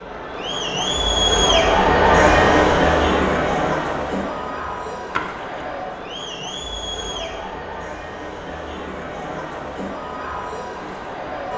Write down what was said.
(no speech)